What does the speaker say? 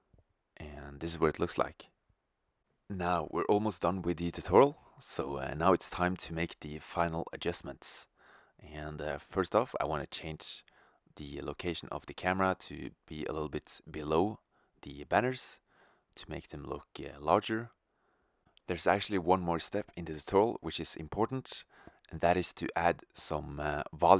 And this is what it looks like. Now we're almost done with the tutorial, so now it's time to make the final adjustments. And first off, I want to change the location of the camera to be a little bit below the banners to make them look larger. There's actually one more step in the tutorial which is important, and that is to add some volume